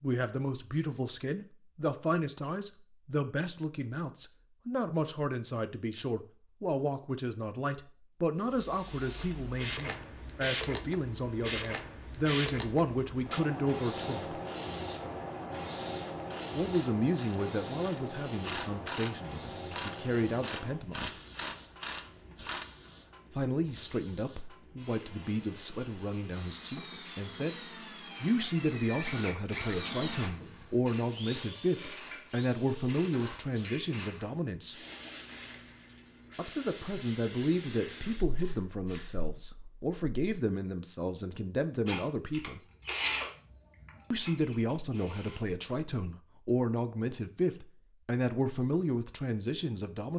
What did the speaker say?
We have the most beautiful skin, the finest eyes, the best looking mouths, not much heart inside to be sure, a walk which is not light, but not as awkward as people maintain. As for feelings on the other hand, there isn't one which we couldn't overthrow. What was amusing was that while I was having this conversation with him, he carried out the pantomime. Finally he straightened up, wiped the beads of sweat running down his cheeks, and said, "You see that we also know how to play a tritone, or an augmented fifth, and that we're familiar with transitions of dominance." Up to the present I believed that people hid them from themselves, or forgave them in themselves and condemned them in other people. "You see that we also know how to play a tritone, or an augmented fifth, and that we're familiar with transitions of dominance."